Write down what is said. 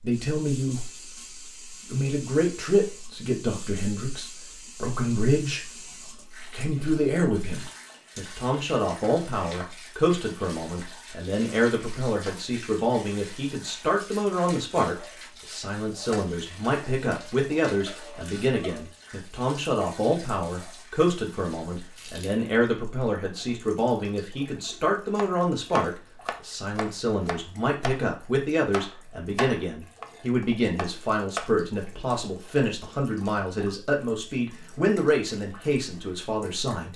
They tell me you made a great trip to get Dr. Hendricks. Broken Bridge. Came through the air with him. If Tom shut off all power, coasted for a moment, and then ere the propeller had ceased revolving, if he could start the motor on the spark, the silent cylinders might pick up with the others and begin again. If Tom shut off all power, coasted for a moment, and then ere the propeller had ceased revolving, if he could start the motor on the spark, the silent cylinders might pick up with the others and begin again. He would begin his final spurt and, if possible, finish the 100 miles at his utmost speed, win the race, and then hasten to his father's side.